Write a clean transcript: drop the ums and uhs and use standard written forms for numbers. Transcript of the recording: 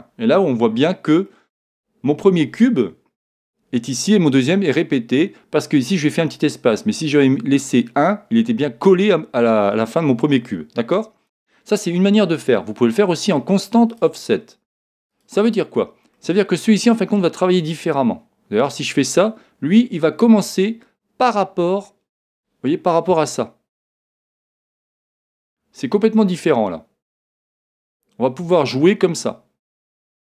Et là, on voit bien que mon premier cube est ici et mon deuxième est répété parce que ici, je vais faire un petit espace. Mais si j'avais laissé 1, il était bien collé à la fin de mon premier cube. D'accord? Ça, c'est une manière de faire. Vous pouvez le faire aussi en constante offset. Ça veut dire quoi? Ça veut dire que celui-ci, en fin de compte, va travailler différemment. D'ailleurs, si je fais ça, lui, il va commencer par rapport, vous voyez, par rapport à ça. C'est complètement différent, là. On va pouvoir jouer comme ça.